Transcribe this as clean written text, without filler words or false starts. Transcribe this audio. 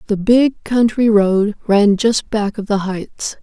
The big country road ran just back of the heights.